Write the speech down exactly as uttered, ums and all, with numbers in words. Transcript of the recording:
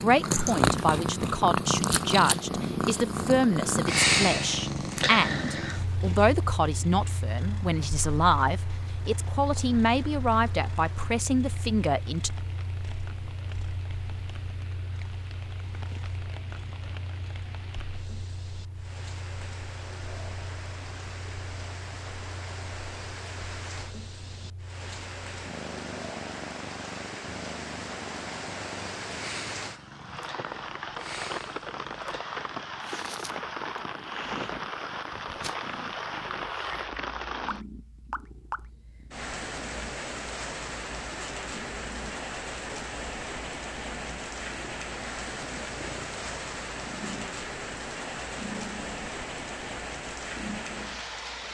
great point by which the cod should be judged is the firmness of its flesh, and, although the cod is not firm when it is alive, its quality may be arrived at by pressing the finger into